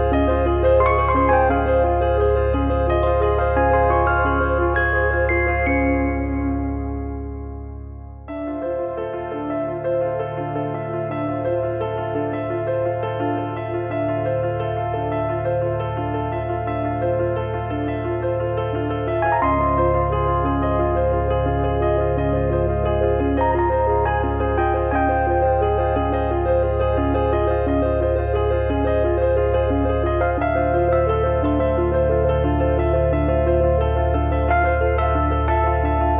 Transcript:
(no speech)